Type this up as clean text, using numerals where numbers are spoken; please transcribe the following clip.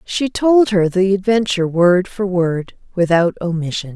She told her the adventure word for word, without omission.